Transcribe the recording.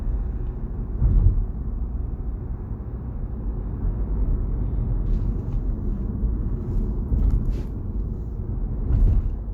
(no speech)